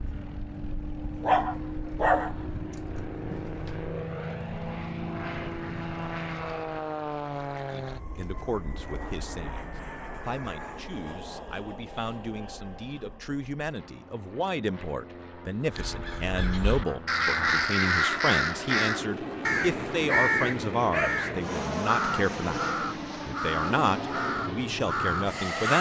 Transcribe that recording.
In accordance with his sayings, if I might choose, I would be found doing some deed of true humanity, of wide import, beneficent and noble. For entertaining his friends, he answered, "If they are friends of ours, they will not care for that. If they are not, we shall care nothing for them.